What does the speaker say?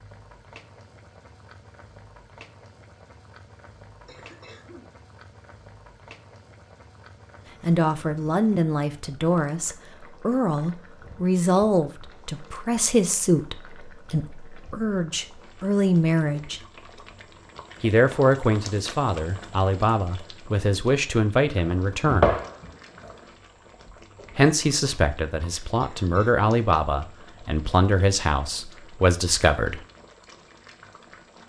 and offered London life to Doris, Earl resolved to press his suit and urge early marriage. He therefore acquainted his father, Ali Baba, with his wish to invite him in return. Hence he suspected that his plot to murder Ali Baba and plunder his house was discovered.